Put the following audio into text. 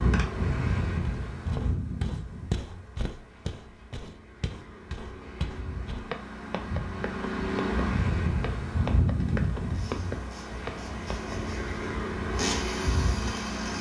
(no speech)